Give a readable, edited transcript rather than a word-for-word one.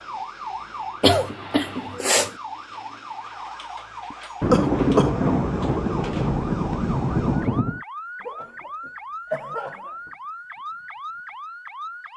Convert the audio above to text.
(no speech)